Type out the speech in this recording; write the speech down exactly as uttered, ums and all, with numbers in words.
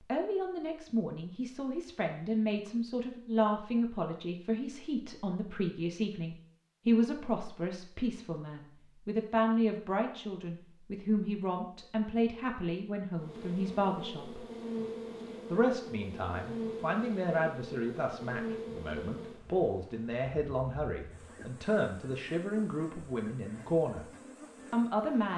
Only on the next morning he saw his friend and made some sort of laughing apology for his heat on the previous evening. He was a prosperous, peaceful man, with a family of bright children with whom he romped and played happily when home from his barber shop. The rest, meantime, finding their adversary thus matched for the moment, paused in their headlong hurry and turned to the shivering group of women in the corner. Some other man